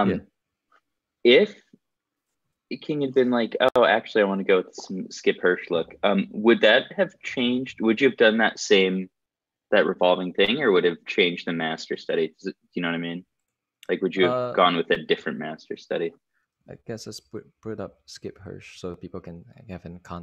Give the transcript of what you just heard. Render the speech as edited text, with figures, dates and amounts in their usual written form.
If King had been like, oh, actually, I want to go with some Skip Hirsch look, would that have changed? Would you have done that revolving thing, or would it have changed the master study? Do you know what I mean? Like, would you have gone with a different master study? I guess let's put up Skip Hirsch so people can have in context.